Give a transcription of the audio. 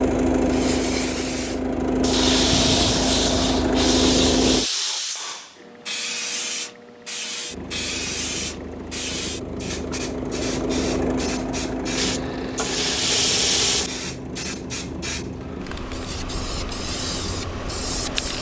(no speech)